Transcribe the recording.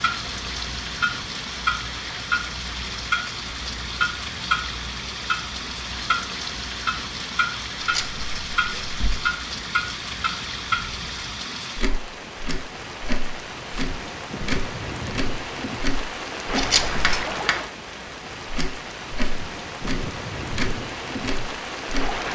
(no speech)